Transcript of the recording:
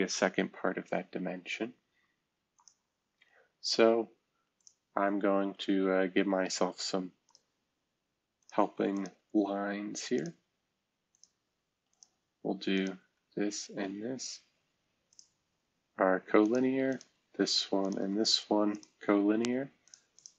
a second part of that dimension. So I'm going to give myself some helping lines here. We'll do this and this are collinear, this one and this one collinear.